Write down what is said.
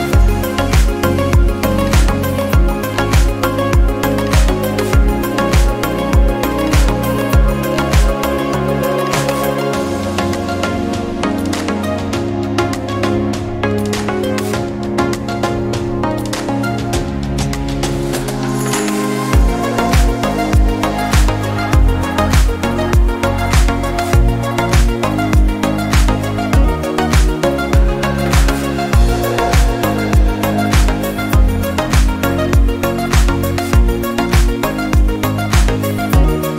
(no speech)